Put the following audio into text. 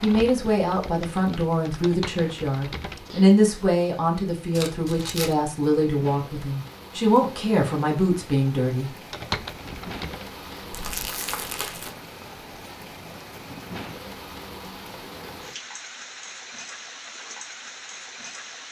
He made his way out by the front door and through the churchyard, and in this way onto the field through which he had asked Lily to walk with him. She won't care for my boots being dirty.